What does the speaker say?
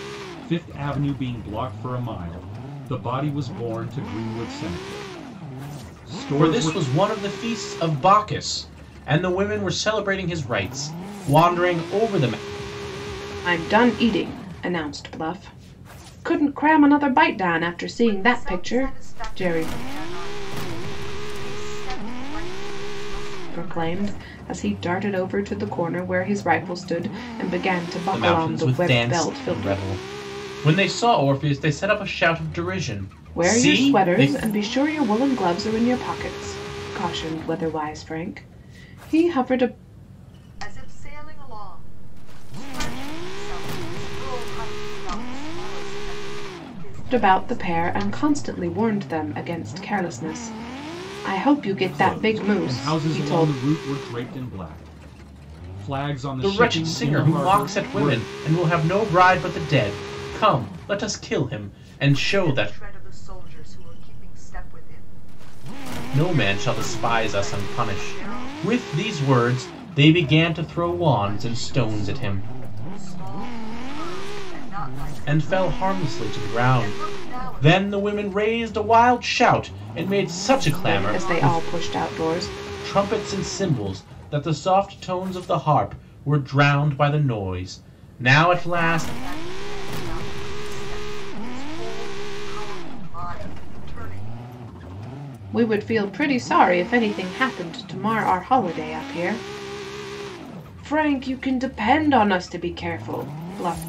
Fifth Avenue being blocked for a mile, the body was borne to Greenwood Cemetery. For this was one of the feasts of Bacchus, and the women were celebrating his rites, wandering over the mountain. "I'm done eating," announced Bluff. "Couldn't cram another bite down after seeing that picture," Jerry proclaimed as he darted over to the corner where his rifle stood and began to buckle on the webbed belt filled with. When they saw Orpheus, they set up a shout of derision. "Wear your sweaters and be sure your woolen gloves are in your pockets," cautioned Weatherwise Frank. He hovered as if sailing along, about the pair and constantly warned them against carelessness. "I hope you get that big moose," he told. The route were draped in black. Flags on the wretched singer who mocks at women and will have no bride but the dead. Come, let us kill him and show that no man shall despise us unpunished. With these words, they began to throw wands and stones at him, and fell harmlessly to the ground. Then the women raised a wild shout and made such a clamor as they all pushed outdoors, trumpets and cymbals, that the soft tones of the harp were drowned by the noise. Now at last "We would feel pretty sorry if anything happened to mar our holiday up here." "Frank, you can depend on us to be careful," Bluff